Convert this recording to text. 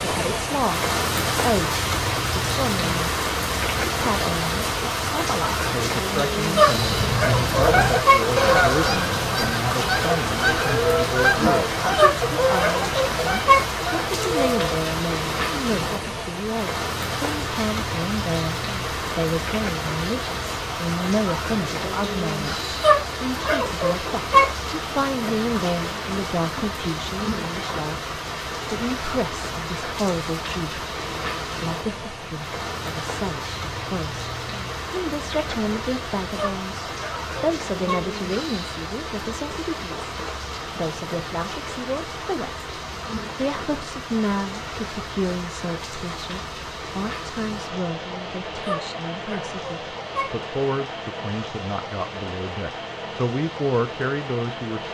Cut it small. A. Determine. Pattern. Overlap. The construction and architectural evolution and not expanding the contemporary world. What is the name of their name? No, what is the word? Things can come there. They were very religious, and no offense to other men. Incapable of thought, to find here and there in the dark confusion of English life, the impress of this horrible truth, like the footprint of a savage forest. In this return of the vagabonds, those of the Mediterranean seaboard represent the East, those of the Atlantic seaboard the West. Their hopes of man to procuring self-pleasure are at times worthy of their tension and philosophy. Put forward, the twain should not got below deck. So we four carried those who were